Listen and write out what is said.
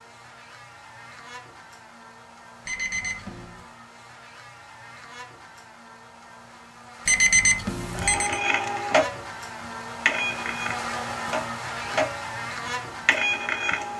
(no speech)